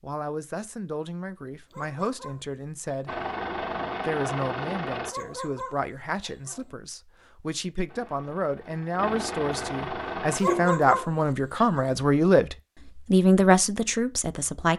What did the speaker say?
While I was thus indulging my grief, my host entered and said, "There is an old man downstairs who has brought your hatchet and slippers, which he picked up on the road and now restores to you, as he found out from one of your comrades where you lived." Leaving the rest of the troops at the supply